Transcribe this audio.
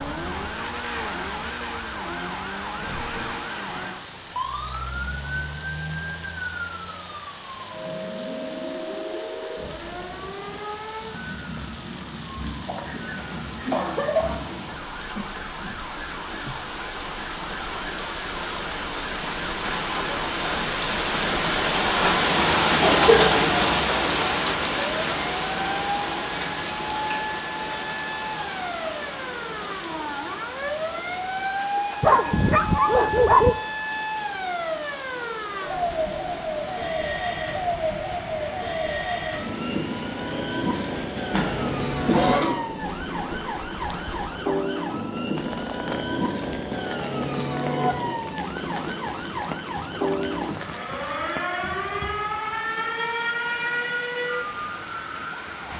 (no speech)